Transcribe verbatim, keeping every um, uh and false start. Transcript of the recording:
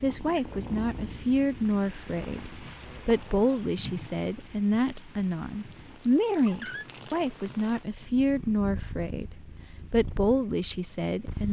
This wife was not afeared nor afraid, But boldely she said, and that anon. Marry! this wife was not afeared nor afraid, But boldly she said, and that anon.